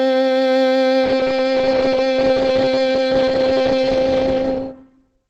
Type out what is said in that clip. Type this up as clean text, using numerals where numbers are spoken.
(no speech)